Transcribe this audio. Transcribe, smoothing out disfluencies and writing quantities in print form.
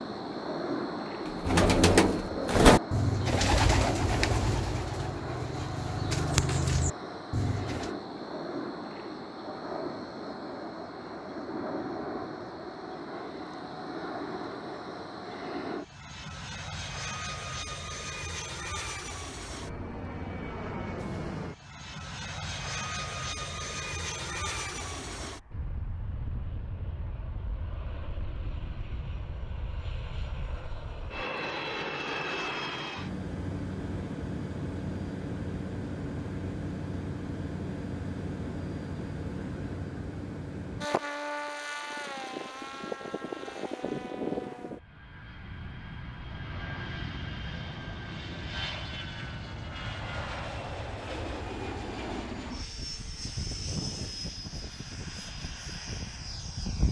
(no speech)